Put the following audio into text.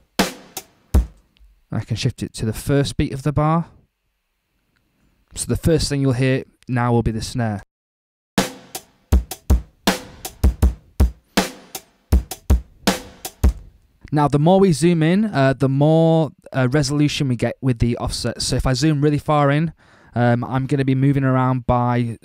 I can shift it to the first beat of the bar. So the first thing you'll hear now will be the snare. Now, the more we zoom in, the more resolution we get with the offset. So if I zoom really far in, I'm going to be moving around by